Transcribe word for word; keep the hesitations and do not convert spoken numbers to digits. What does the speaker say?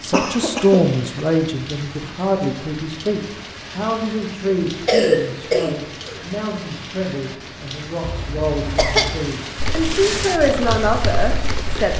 Such a storm was raging that he could hardly keep his feet. Houses and trees filled and swayed, mountains trembled, and the rocks rolled from the trees. "And since there is none other," said